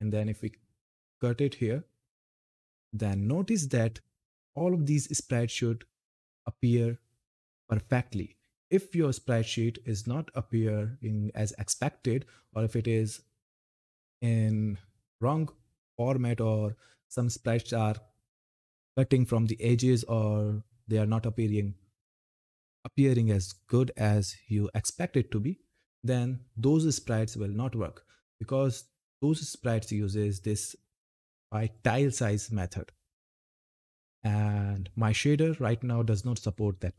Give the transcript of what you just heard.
And then if we cut it here, then notice that all of these sprites should appear perfectly. If your sprite sheet is not appearing as expected, or if it is in wrong format, or some sprites are cutting from the edges, or they are not appearing as good as you expect it to be, then those sprites will not work, because those sprites uses this tile size method, and my shader right now does not support that